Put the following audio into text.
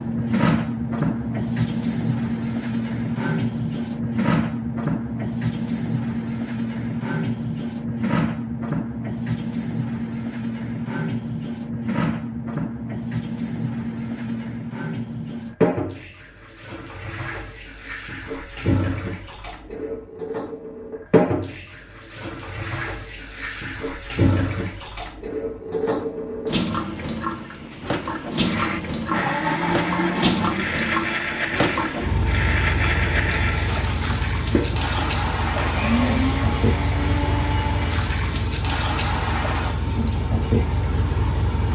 (no speech)